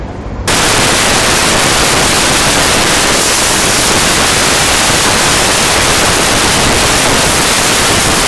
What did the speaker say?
(no speech)